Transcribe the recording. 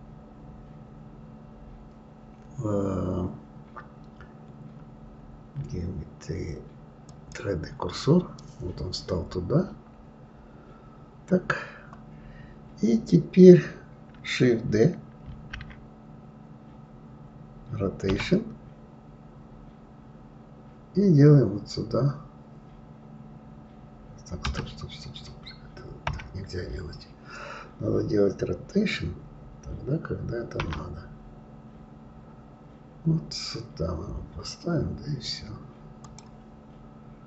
Где ты 3D курсор? Вот он стал туда. Так. И теперь Shift D. Rotation. И делаем вот сюда. Так, стоп. Так нельзя делать. Надо делать rotation тогда, когда это надо. Вот сюда мы поставим, да и все.